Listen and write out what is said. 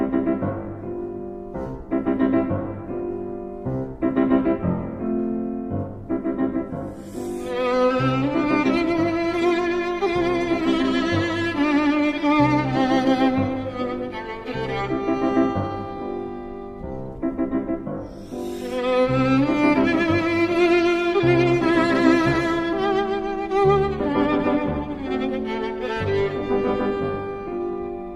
(no speech)